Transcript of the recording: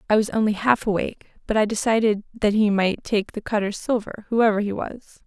I was only half awake, but I decided that he might take the cutter's silver, whoever he was.